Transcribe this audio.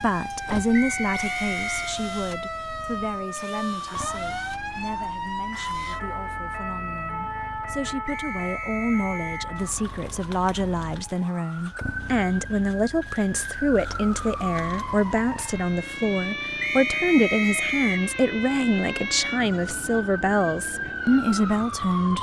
But, as in this latter case, she would, for very solemnity's sake, never have mentioned the awful phenomenon. So she put away all knowledge of the secrets of larger lives than her own. And when the little prince threw it into the air, or bounced it on the floor, or turned it in his hands, it rang like a chime of silver bells. Isabel turned